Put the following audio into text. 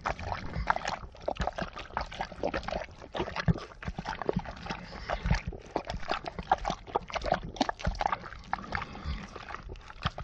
(no speech)